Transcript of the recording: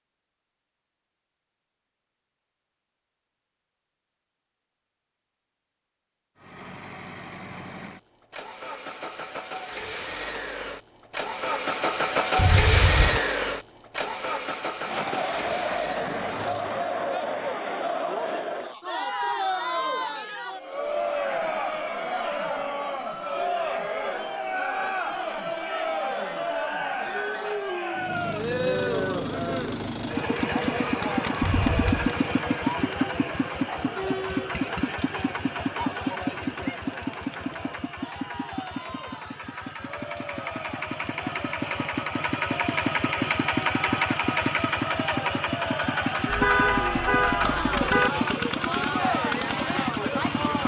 (no speech)